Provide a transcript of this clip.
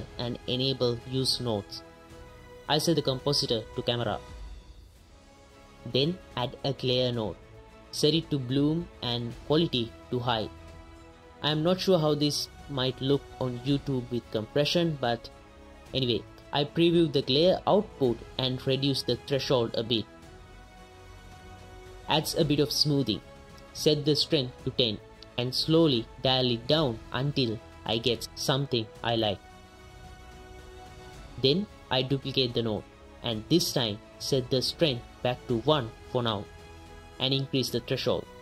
and enable use notes. I set the compositor to camera. Then add a glare node. Set it to bloom and quality to high. I am not sure how this might look on YouTube with compression, but anyway, I preview the glare output and reduce the threshold a bit. Adds a bit of smoothing. Set the strength to 10 and slowly dial it down until I get something I like. Then I duplicate the node and this time set the strength back to 1 for now and increase the threshold.